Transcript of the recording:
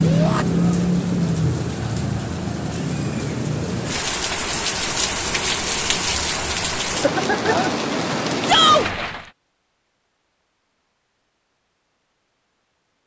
(no speech)